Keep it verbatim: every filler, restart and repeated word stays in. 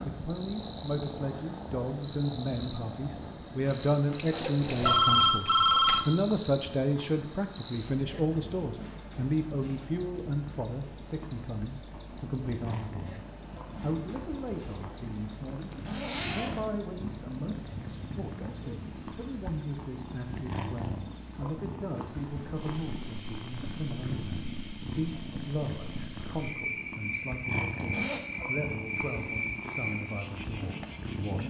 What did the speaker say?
Ponies, motor-sledges, dogs and men parties, we have done an excellent day of transport. Another such day should practically finish all the stores and leave only fuel and fodder, sixty tons, to complete our haul. I was a little late on the scene this morning, thereby witnessed a most extraordinary scene. Everyone has been active well, and if it does, we will cover more issues in a similar manner. Deep, large, conical, and slightly more level twelve on each side of either floor. One